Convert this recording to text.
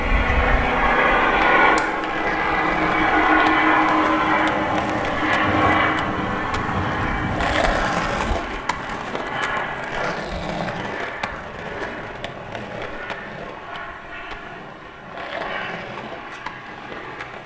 (no speech)